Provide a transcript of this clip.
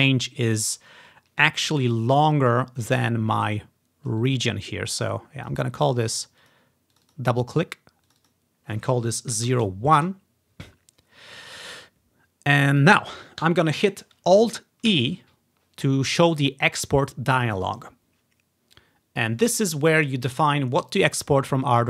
range is actually longer than my region here. So yeah, I'm going to call this double click and call this 0, 1. And now I'm going to hit Alt-E to show the export dialog. And this is where you define what to export from Ardour